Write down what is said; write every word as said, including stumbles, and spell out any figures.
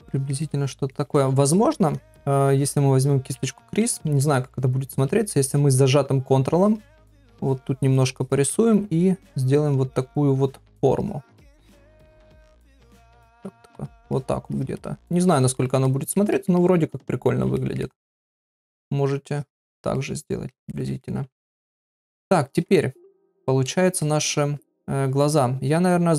приблизительно что-то такое. Возможно, если мы возьмем кисточку Крис, не знаю, как это будет смотреться, если мы с зажатым контролом вот тут немножко порисуем и сделаем вот такую вот форму. Вот так вот где-то. Не знаю, насколько оно будет смотреться, но вроде как прикольно выглядит. Можете также сделать приблизительно. Так, теперь получается наши э, глаза. Я, наверное,